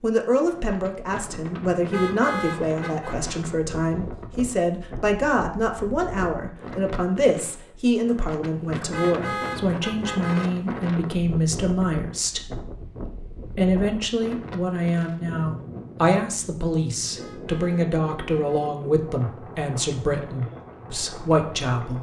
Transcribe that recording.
When the Earl of Pembroke asked him whether he would not give way on that question for a time, he said, "By God, not for 1 hour," and upon this he and the Parliament went to war. So I changed my name and became Mr. Meyerst. And eventually, what I am now. I asked the police to bring a doctor along with them, answered Britton. Whitechapel.